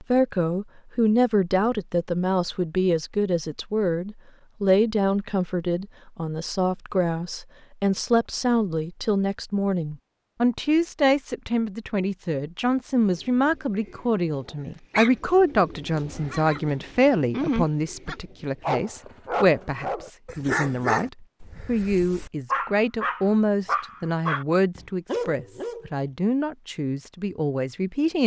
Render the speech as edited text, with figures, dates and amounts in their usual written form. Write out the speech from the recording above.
Ferko, who never doubted that the mouse would be as good as its word, lay down comforted on the soft grass and slept soundly till next morning. On Tuesday, September the 23rd, Johnson was remarkably cordial to me. I record Dr. Johnson's argument fairly upon this particular case, where perhaps he was in the right. For you is greater almost than I have words to express, but I do not choose to be always repeating